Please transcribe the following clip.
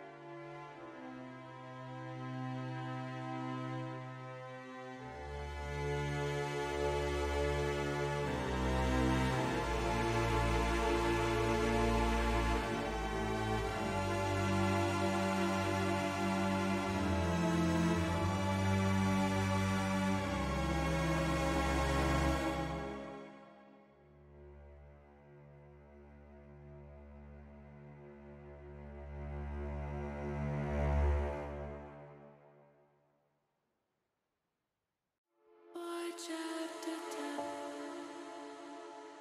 (no speech)